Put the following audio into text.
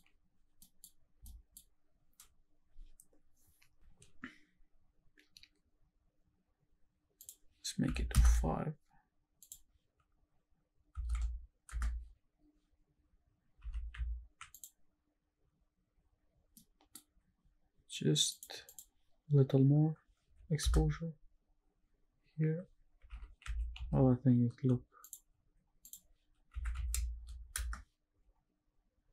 Let's make it 5. Just a little more exposure here. Oh, I think it looks